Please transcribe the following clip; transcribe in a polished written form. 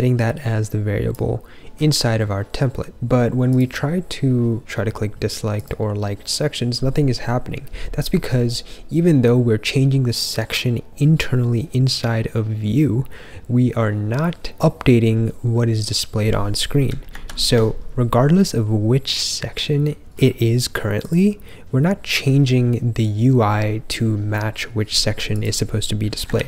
setting that as the variable inside of our template. But when we try to click disliked or liked sections, nothing is happening. That's because even though we're changing the section internally inside of Vue, we are not updating what is displayed on screen. So regardless of which section it is currently, we're not changing the UI to match which section is supposed to be displayed.